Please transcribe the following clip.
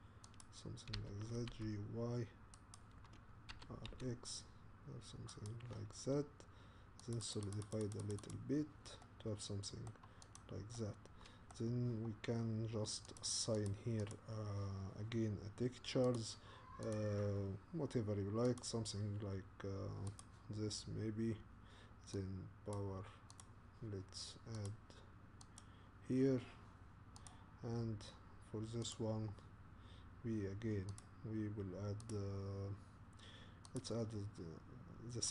something like that, GY RX or something like that, then solidify it a little bit to have something like that. Then we can just assign here again a textures, whatever you like, something like this maybe. Then power, let's add here, and for this one we will add let's add the